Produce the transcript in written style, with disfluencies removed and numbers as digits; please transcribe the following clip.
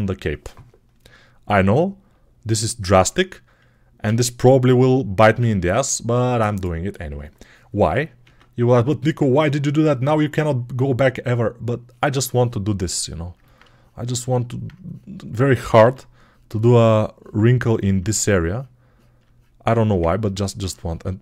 the cape. I know this is drastic and this probably will bite me in the ass, but I'm doing it anyway. Why? You will ask, but Nico, why did you do that? Now you cannot go back ever. But I just want to do this, you know. I just want to, very hard, to do a wrinkle in this area. I don't know why, but just want. And